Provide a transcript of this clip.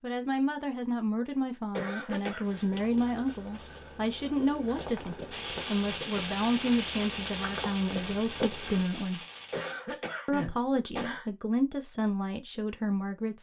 But as my mother has not murdered my father and afterwards married my uncle, I shouldn't know what to think unless it were balancing the chances of our having a well-cooked dinner or... Her apology, a glint of sunlight showed her Margaret's